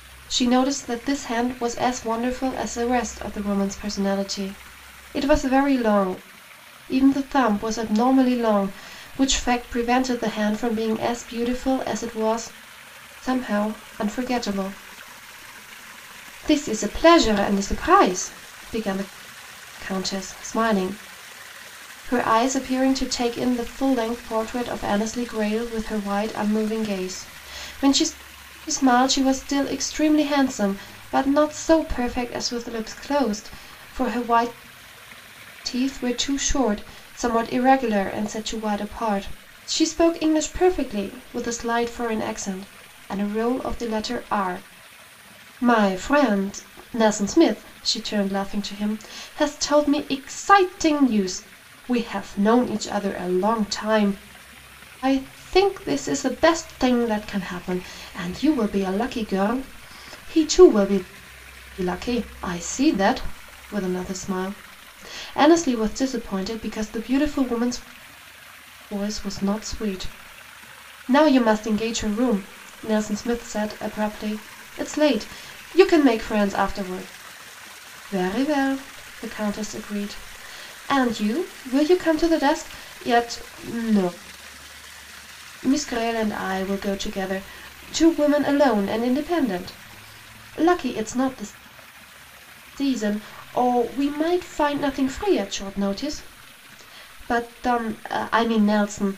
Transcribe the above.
She noticed that this hand was as wonderful as the rest of the woman's personality. It was very long. Even the thumb was abnormally long, which fact prevented the hand from being as beautiful as it was, somehow, unforgettable. "This is a pleasure and a surprise," began the Countess, smiling, her eyes appearing to take in the full-length portrait of Annesley Grayle with her wide, unmoving gaze. When she smiled she was still extremely handsome, but not so perfect as with the lips closed, for her white teeth were too short, somewhat irregular, and set too wide apart. She spoke English perfectly, with a slight foreign accent, and a roll of the letter R. "My friend, Nelson Smith," she turned, laughing to him, "has told me exciting news. We have known each other a long time. I think this is the best thing that can happen, and you will be a lucky girl. He too will be lucky. I see that," with another smile. Annesley was disappointed because the beautiful woman's voice was not sweet. "Now you must engage her room," Nelson Smith said abruptly. "It's late. You can make friends afterward." "Very well," the Countess agreed. "And you? Will you come to the desk? Yet no. Miss Grayle and I will go together, 2 women alone and independent. Lucky it's not the season, or we might find nothing free at short notice. But I mean Nelson,